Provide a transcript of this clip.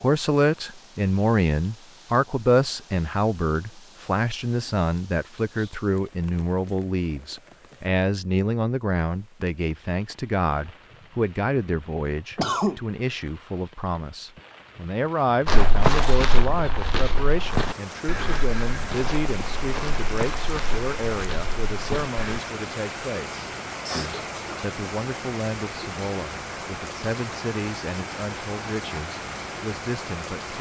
Horselet and morion, arquebus and halberd flashed in the sun that flickered through innumerable leagues, as, kneeling on the ground, they gave thanks to God, who had guided their voyage to an issue full of promise. When they arrived, they found the village alive with preparation, and troops of women busied in sweeping the great circular area where the ceremonies were to take place. That the wonderful land of Cibola, with its 7 cities and its untold riches, was distant but